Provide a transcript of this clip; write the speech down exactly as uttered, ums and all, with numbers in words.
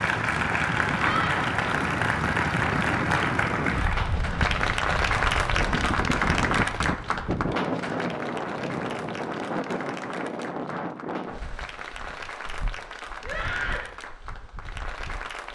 (no speech)